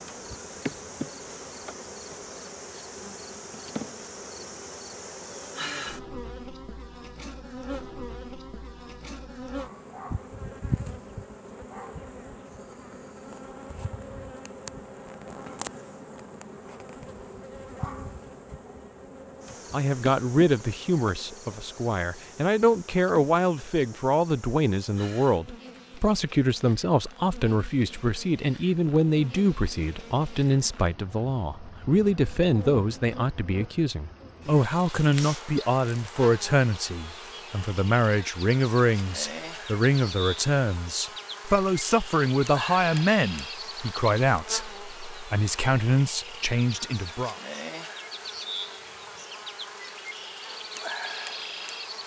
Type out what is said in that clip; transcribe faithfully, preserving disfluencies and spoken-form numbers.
I have got rid of the humorous of a squire, and I don't care a wild fig for all the duennas in the world. Prosecutors themselves often refuse to proceed, and even when they do proceed, often in spite of the law, really defend those they ought to be accusing. Oh, how can a knot be ardent for eternity, and for the marriage ring of rings, the ring of the returns? Fellow suffering with the higher men, he cried out, and his countenance changed into brass.